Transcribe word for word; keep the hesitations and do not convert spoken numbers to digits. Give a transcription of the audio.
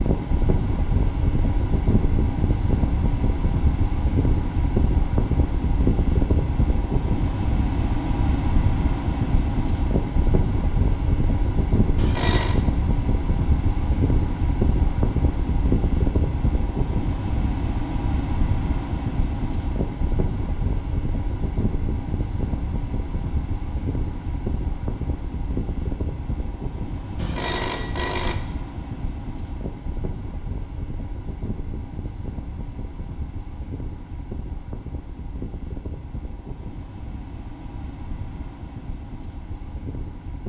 (no speech)